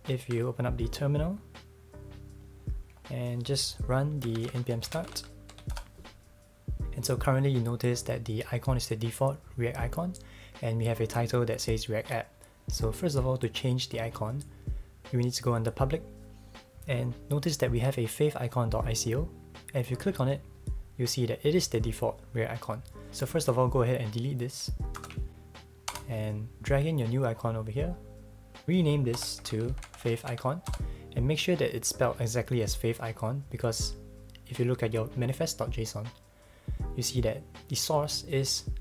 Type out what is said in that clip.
if you open up the terminal and just run the npm start. And so currently you notice that the icon is the default React icon, and we have a title that says React App. So first of all, to change the icon, you need to go under public, and notice that we have a favicon.ico, and if you click on it, you'll see that it is the default React icon. So first of all, go ahead and delete this, and drag in your new icon over here, rename this to favicon, and make sure that it's spelled exactly as favicon, because if you look at your manifest.json, you see that the source is